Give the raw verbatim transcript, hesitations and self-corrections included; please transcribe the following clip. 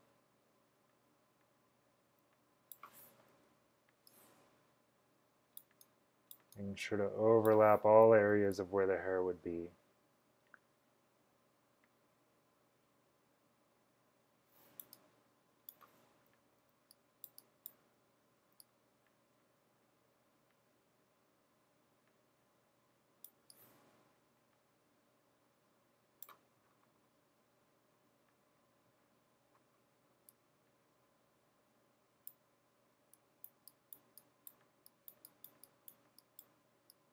Making sure to overlap all areas of where the hair would be.